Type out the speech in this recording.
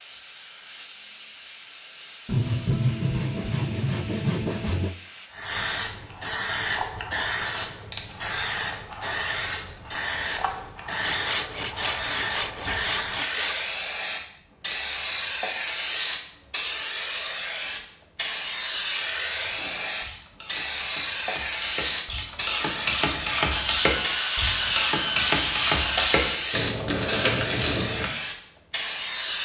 (no speech)